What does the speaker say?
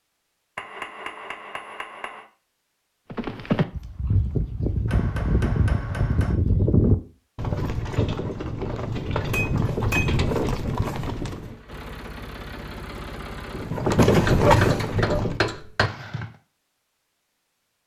(no speech)